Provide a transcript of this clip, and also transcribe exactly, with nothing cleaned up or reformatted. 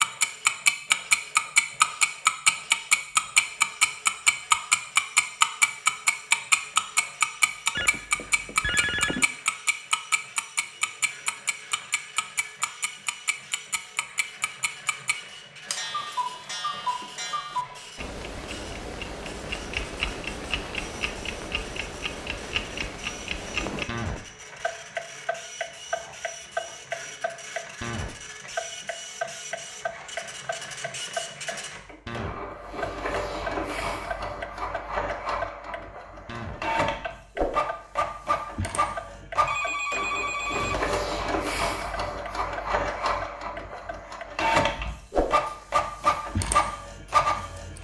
(no speech)